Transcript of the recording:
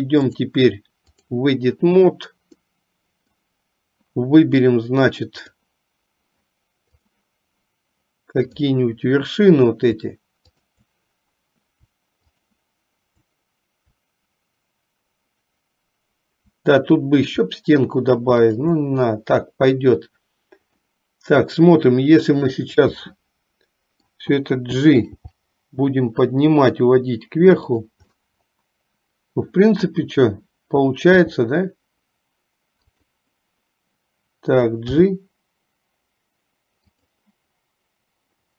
Идем теперь в Edit Mode. Выберем, значит, какие-нибудь вершины вот эти. Да, тут бы еще стенку добавить. Ну, на, так, пойдет. Так, смотрим, если мы сейчас все это G будем поднимать, уводить кверху, ну, в принципе, что, получается, да? Так, G.